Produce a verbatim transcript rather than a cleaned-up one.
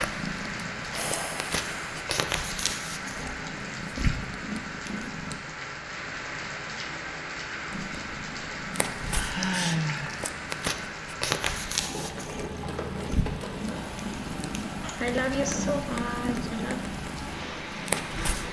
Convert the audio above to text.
I love you so much.